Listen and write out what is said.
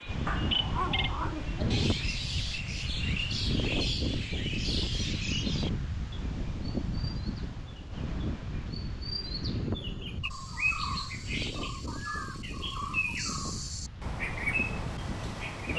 (no speech)